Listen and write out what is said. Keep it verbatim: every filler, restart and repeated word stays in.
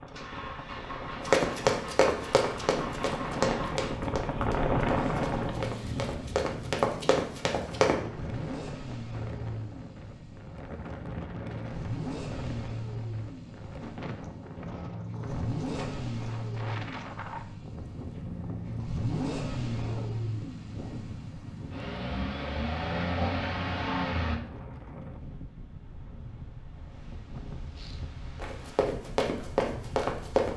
(no speech)